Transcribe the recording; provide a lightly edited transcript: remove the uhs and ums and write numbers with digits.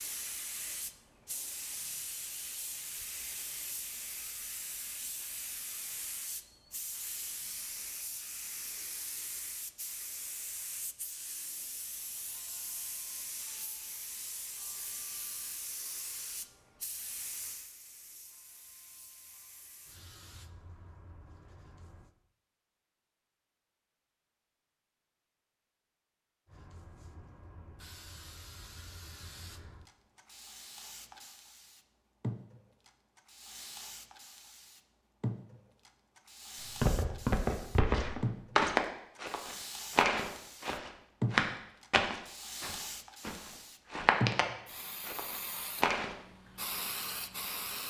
(no speech)